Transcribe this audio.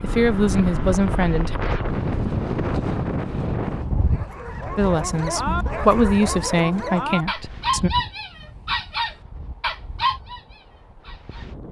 the fear of losing his bosom friend and the lessons. What was the use of saying, I can't?